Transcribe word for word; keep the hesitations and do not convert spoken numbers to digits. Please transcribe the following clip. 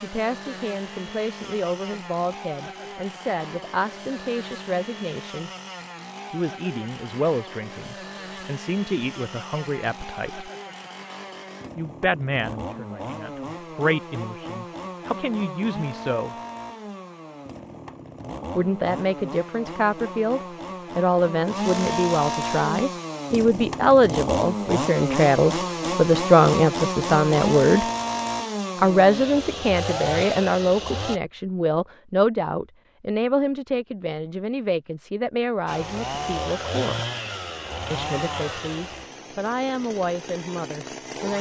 He passed his hand complacently over his bald head, and said with ostentatious resignation: "He was eating as well as drinking, and seemed to eat with a hungry appetite." "You bad man," returned my aunt, with great emotion, "how can you use me so?" "Wouldn't that make a difference, Copperfield? At all events, wouldn't it be well to try?" "He would be eligible," returned Traddles, with a strong emphasis on that word. "Our residence at Canterbury and our local connection will, no doubt, enable him to take advantage of any vacancy that may arise in the Cathedral corps. Miss Schmidt, if they please. But I am a wife and mother, and I